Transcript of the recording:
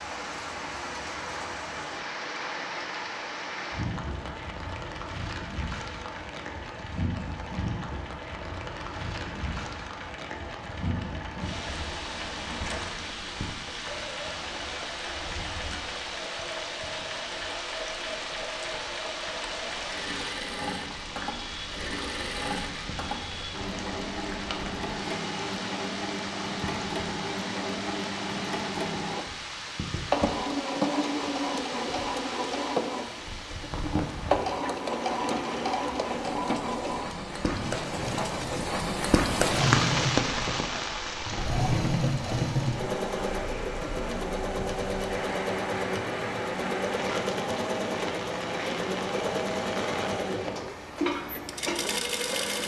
(no speech)